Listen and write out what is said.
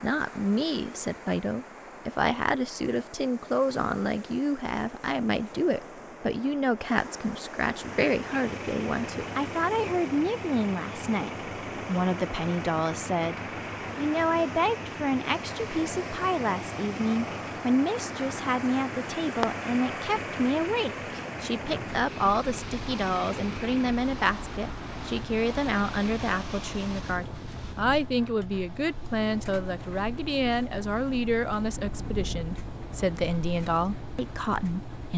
"Not me," said Fido. "If I had a suit of tin clothes on like you have, I might do it. But you know cats can scratch very hard if they want to." "I thought I heard nibbling last night," one of the penny dolls said. "You know I begged for an extra piece of pie last evening, when Mistress had me at the table, and it kept me awake." She picked up all the sticky dolls, and putting them in a basket, she carried them out under the apple tree in the garden. "I think it would be a good plan to elect Raggedy Ann as our leader on this expedition," said the Indian doll. "Cotton